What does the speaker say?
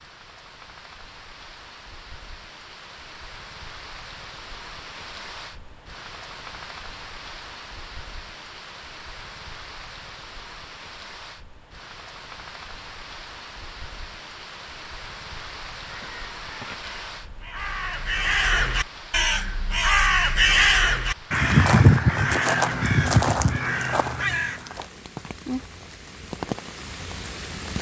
(no speech)